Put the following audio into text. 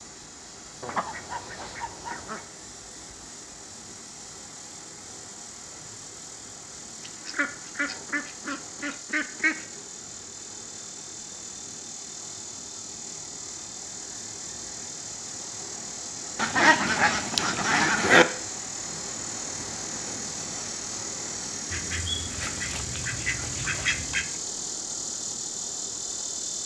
(no speech)